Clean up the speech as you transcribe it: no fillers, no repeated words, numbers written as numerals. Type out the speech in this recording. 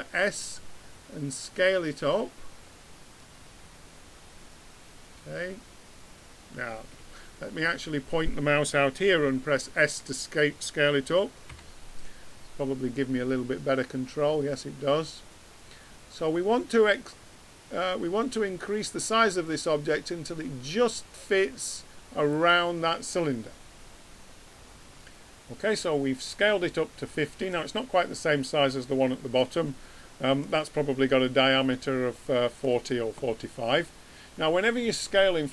S and scale it up. Okay, now let me actually point the mouse out here and press S to scale it up. Probably give me a little bit better control. Yes, it does. So we want to increase the size of this object until it just fits around that cylinder. Okay, so we've scaled it up to 50. Now it's not quite the same size as the one at the bottom. That's probably got a diameter of 40 or 45. Now whenever you're scaling